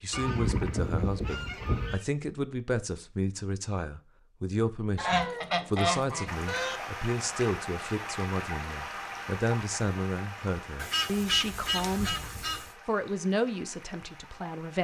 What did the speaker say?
She soon whispered to her husband, "I think it would be better for me to retire, with your permission, for the sight of me appears still to afflict your mother-in-law." Madame de Saint-Méran heard her. She calmed her, for it was no use attempting to plan revenge.